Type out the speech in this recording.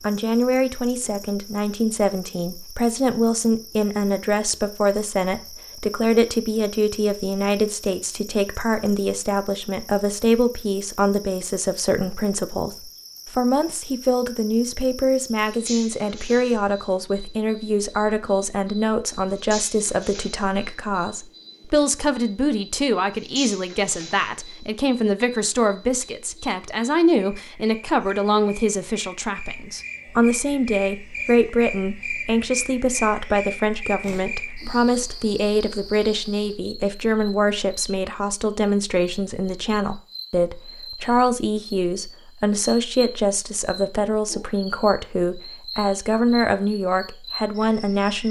On January 22, 1917, President Wilson, in an address before the Senate, declared it to be a duty of the United States to take part in the establishment of a stable peace on the basis of certain principles. For months, he filled the newspapers, magazines, and periodicals with interviews, articles, and notes on the justice of the Teutonic cause. Bill's coveted booty, too, I could easily guess at that. It came from the vicar's store of biscuits, kept, as I knew, in a cupboard along with his official trappings. On the same day, Great Britain, anxiously besought by the French government, promised the aid of the British Navy if German warships made hostile demonstrations in the Channel. Charles E. Hughes, an Associate Justice of the Federal Supreme Court who, as Governor of New York, had won a national